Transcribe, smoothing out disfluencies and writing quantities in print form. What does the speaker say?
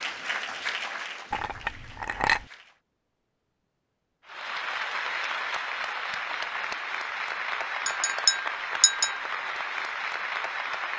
(no speech)